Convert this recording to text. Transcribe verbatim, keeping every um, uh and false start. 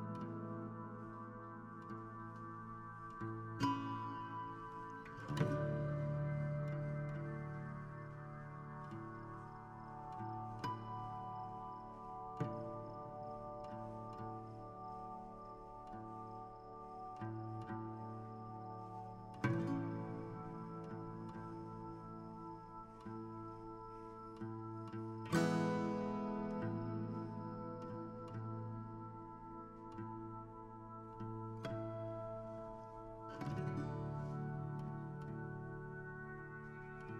(no speech)